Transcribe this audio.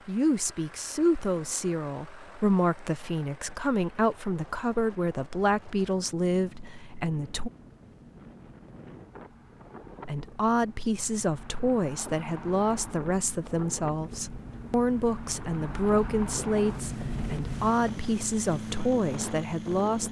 "You speak sooth, O Cyril," remarked the phoenix, coming out from the cupboard where the black beetles lived, and odd pieces of toys that had lost the rest of themselves. Horn books and the broken slates, and odd pieces of toys that had lost